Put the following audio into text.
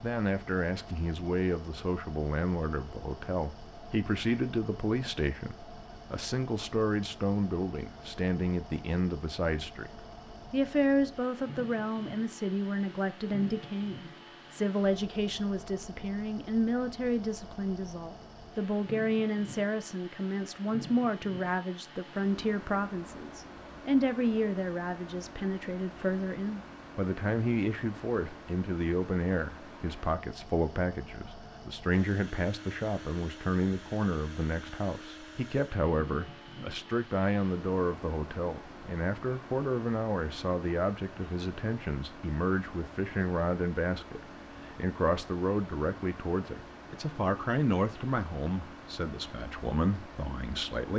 Then, after asking his way of the sociable landlord of the hotel, he proceeded to the police station, a single-storied stone building standing at the end of a side street. The affairs both of the realm and the city were neglected and decaying. Civil education was disappearing, and military discipline dissolved. The Bulgarian and Saracen commenced once more to ravage the frontier provinces, and every year their ravages penetrated further in. By the time he issued forth into the open air, his pockets full of packages, the stranger had passed the shop and was turning the corner of the next house. He kept, however, a strict eye on the door of the hotel, and after a quarter of an hour saw the object of his attentions emerge with fishing rod and basket, and cross the road directly towards him. "It's a far cry north to my home," said the Scotch woman, thawing slightly.